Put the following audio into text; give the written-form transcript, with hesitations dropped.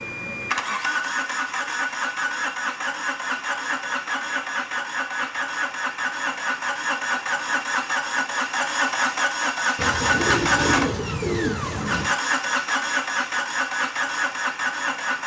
(no speech)